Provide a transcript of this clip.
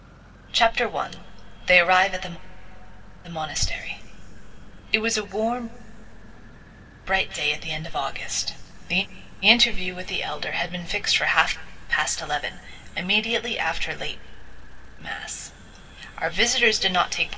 Chapter 1. They arrive at the monastery. It was a warm, bright day at the end of August. The interview with the elder had been fixed for 11:30, immediately after late Mass. Our visitors did not take